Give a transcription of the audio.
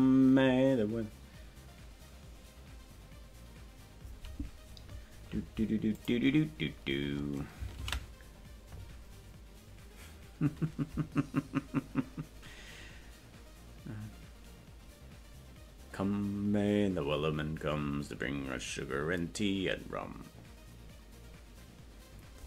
Madre buena. Come May, the Wellerman comes to bring us sugar and tea and rum.